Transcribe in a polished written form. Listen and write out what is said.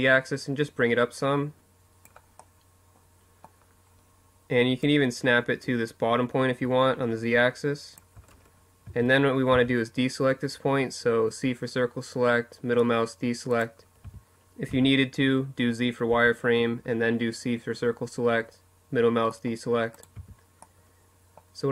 axis and just bring it up some. And you can even snap it to this bottom point if you want on the z-axis. And then what we want to do is deselect this point, so C for circle select, middle mouse deselect. If you needed to, do Z for wireframe, and then do C for circle select, middle mouse deselect.